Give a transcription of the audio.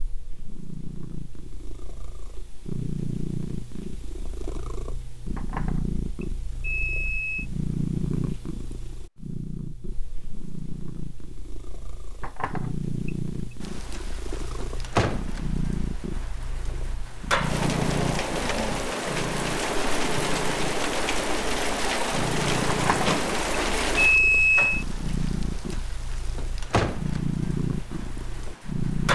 (no speech)